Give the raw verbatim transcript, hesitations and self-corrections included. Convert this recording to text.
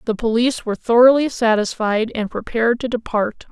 The police were thoroughly satisfied and prepared to depart.